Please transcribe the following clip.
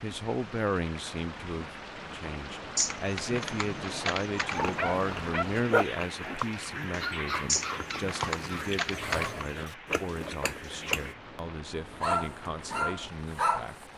His whole bearing seemed to have changed, as if he had decided to regard her merely as a piece of mechanism, just as he did the typewriter or his office chair, all as if finding consolation in the fact